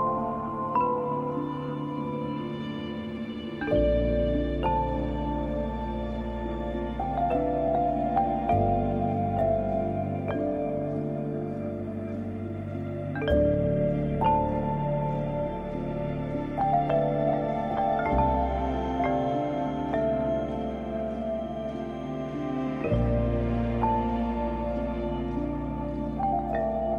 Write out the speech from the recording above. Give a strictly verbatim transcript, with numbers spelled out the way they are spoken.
(no speech)